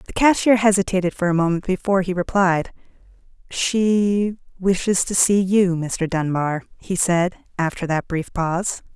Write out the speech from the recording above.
The cashier hesitated for a moment before he replied. "She wishes to see you, Mr. Dunbar," he said, after that brief pause.